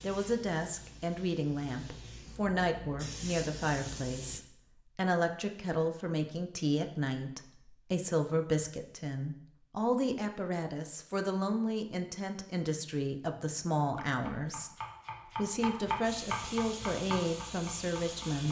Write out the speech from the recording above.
There was a desk and reading lamp for night work near the fireplace, an electric kettle for making tea at night, a silver biscuit tin, all the apparatus for the lonely, intent industry of the small hours. Received a fresh appeal for aid from Sir Richmond.